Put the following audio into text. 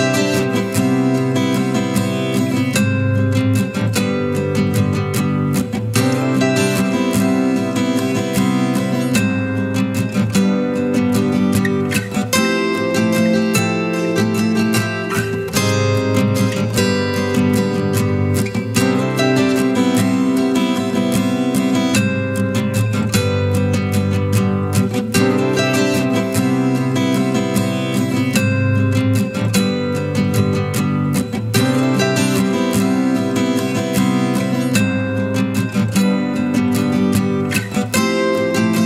(no speech)